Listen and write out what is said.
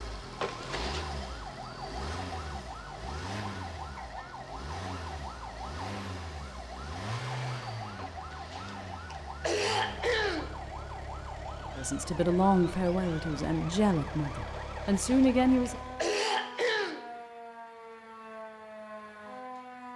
Presence to bid a long farewell to his angelic mother, and soon again he was